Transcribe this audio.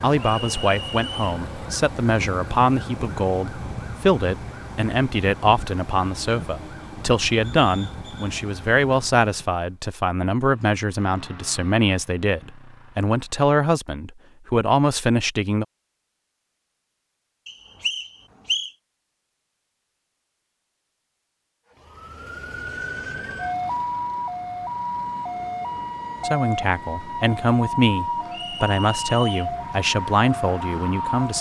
Ali Baba's wife went home, set the measure upon the heap of gold, filled it, and emptied it often upon the sofa, till she had done, when she was very well satisfied to find the number of measures amounted to so many as they did, and went to tell her husband, who had almost finished digging the sewing tackle, and come with me. But I must tell you, I shall blindfold you when you come to